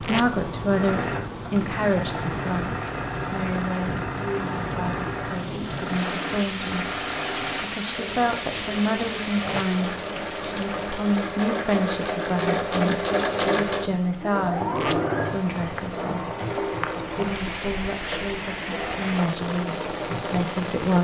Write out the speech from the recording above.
Margaret further encouraged the plan. Mary went to her father's presence and persuaded him, because she felt that her mother was inclined to look upon this new friendship of her husband with jealous eyes, to impress herself, giving the full luxury of her and leisurely, as it was.